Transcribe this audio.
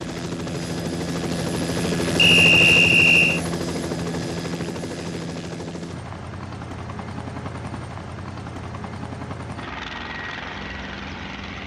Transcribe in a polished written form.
(no speech)